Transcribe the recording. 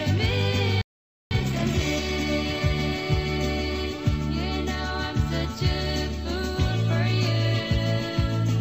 (no speech)